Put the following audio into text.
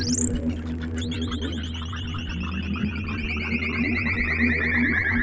(no speech)